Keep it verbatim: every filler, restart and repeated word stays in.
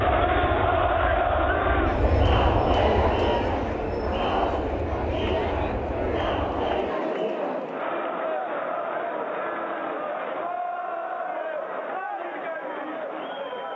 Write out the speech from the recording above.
(no speech)